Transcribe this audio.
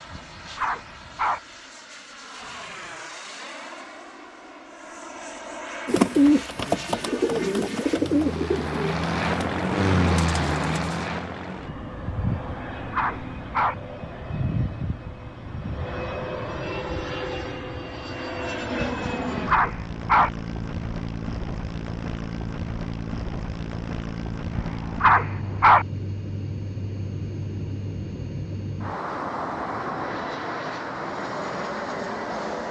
(no speech)